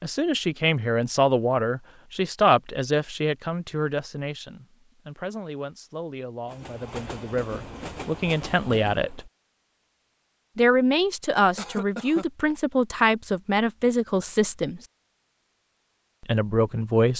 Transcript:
As soon as she came here and saw the water, she stopped as if she had come to her destination, and presently went slowly along by the brink of the river, looking intently at it. There remains to us to review the principal types of metaphysical systems. In a broken voice,